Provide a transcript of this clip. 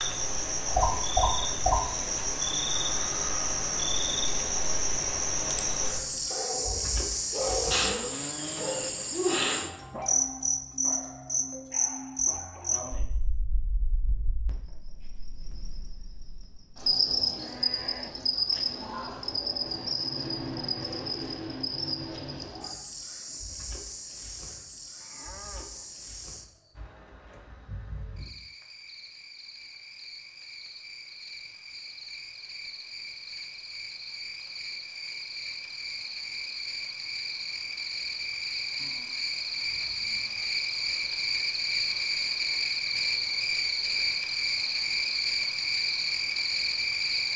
(no speech)